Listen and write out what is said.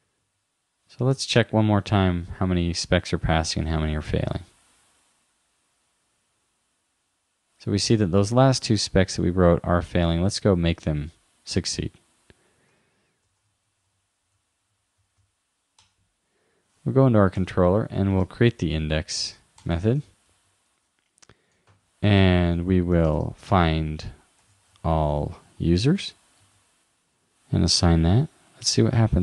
So let's check one more time how many specs are passing and how many are failing. So we see that those last 2 specs that we wrote are failing. Let's go make them succeed. We'll go into our controller and we'll create the index method. And we will find all users and assign that. Let's see what happens.